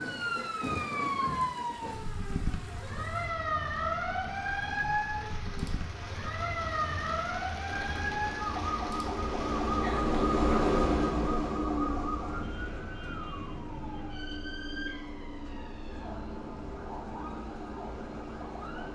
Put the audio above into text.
(no speech)